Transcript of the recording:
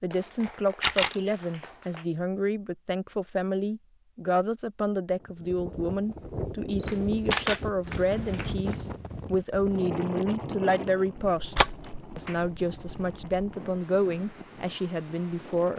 A distant clock struck 11 as the hungry but thankful family gathered upon the deck of the Old Woman to eat a meager supper of bread and cheese, with only the moon to light their repast. Was now just as much bent upon going as she had been before